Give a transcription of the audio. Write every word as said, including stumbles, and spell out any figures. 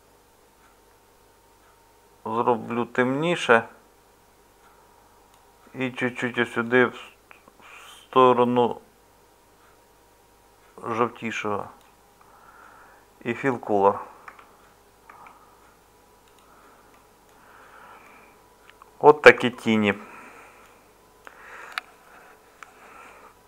зроблю темніше і чуть-чуть сюди в сторону жовтішого і fill color. От такі тіні.